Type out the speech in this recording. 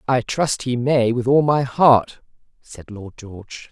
"I trust he may with all my heart," said Lord George.